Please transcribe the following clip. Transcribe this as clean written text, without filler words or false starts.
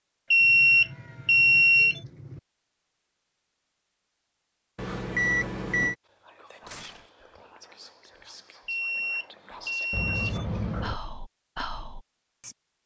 (no speech)